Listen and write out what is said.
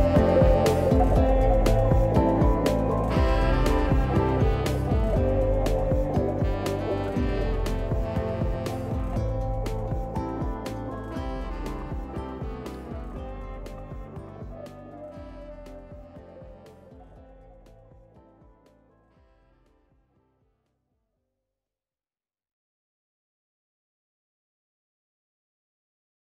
(no speech)